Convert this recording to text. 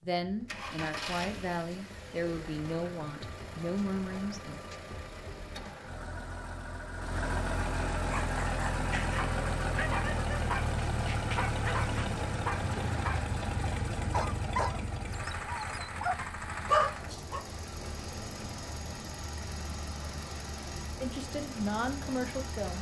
Then, in our quiet valley, there will be no want, no murmurings, Interested non-commercial film.